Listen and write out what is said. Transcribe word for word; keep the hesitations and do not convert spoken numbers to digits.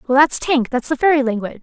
Well, that's Tank, that's the fairy language.